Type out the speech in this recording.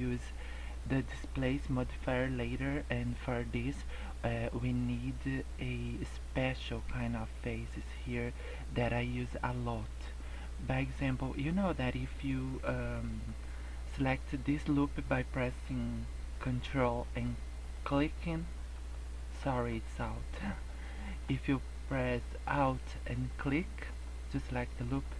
use the displace modifier later, and for this we need a special kind of faces here that I use a lot. By example, you know that if you select this loop by pressing Control and clicking, sorry, it's out. If you press Alt and click to select the loop,